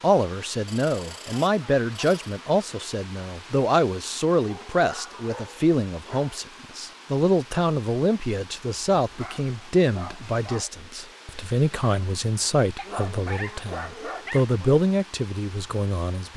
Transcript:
Oliver said no, and my better judgment also said no, though I was sorely pressed with a feeling of homesickness. The little town of Olympia to the south became dimmed by distance. If any kind was in sight of the little town, though the building activity was going on as